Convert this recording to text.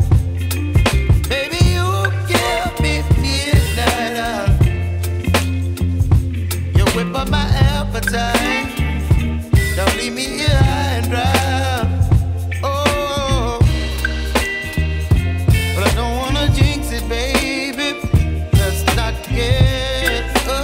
Don't leave me here high and dry. Oh, but I don't wanna jinx it, baby. Let's not get